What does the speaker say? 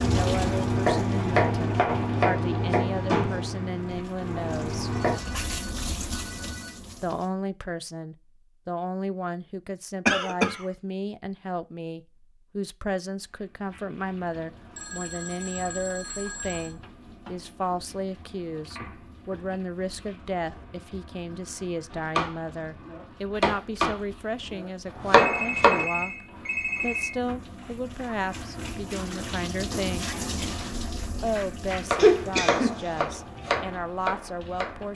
Hardly any other person in England knows. The only person, the only one who could sympathize with me and help me, whose presence could comfort my mother more than any other earthly thing, is falsely accused, would run the risk of death if he came to see his dying mother. It would not be so refreshing as a quiet country walk, but still, it would perhaps be doing the kinder thing. Oh, Bessie, God is just, and our lots are well